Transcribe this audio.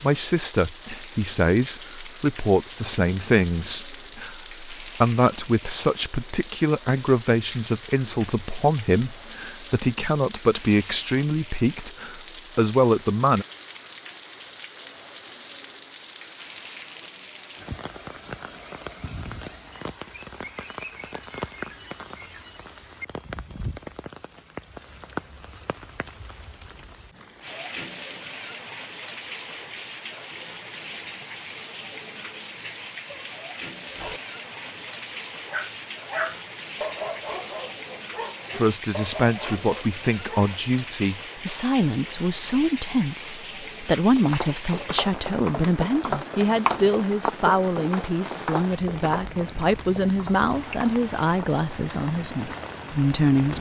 My sister, he says, reports the same things; and that with such particular aggravations of insult upon him, that he cannot but be extremely piqued, as well at the man for us to dispense with what we think our duty. The silence was so intense that one might have thought the chateau had been abandoned. He had still his fowling piece slung at his back, his pipe was in his mouth, and his eye-glasses on his nose. Turning his